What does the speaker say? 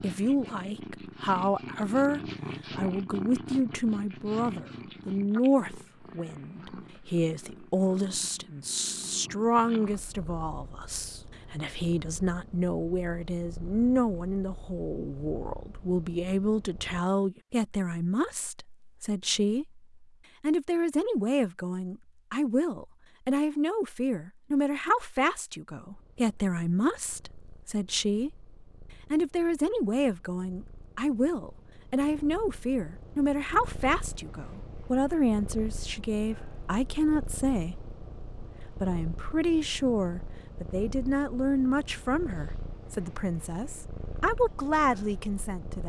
If you like, however, I will go with you to my brother, the North Wind. He is the oldest and strongest of all of us. And if he does not know where it is, no one in the whole world will be able to tell you. Yet there I must, said she. And if there is any way of going, I will, and I have no fear, no matter how fast you go. Yet there I must, said she. And if there is any way of going, I will, and I have no fear, no matter how fast you go. What other answers she gave, I cannot say, but I am pretty sure that they did not learn much from her, said the princess. I will gladly consent to that.